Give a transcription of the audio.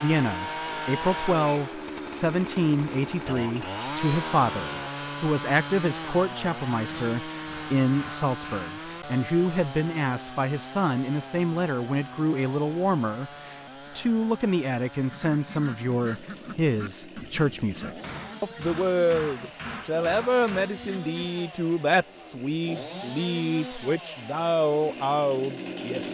Vienna, April 12, 1783, to his father, who was active as court chapelmeister in Salzburg, and who had been asked by his son in the same letter, when it grew a little warmer, to look in the attic and send some of his church music. Of the world shall ever medicine thee to that sweet sleep which thou oughtst, yes,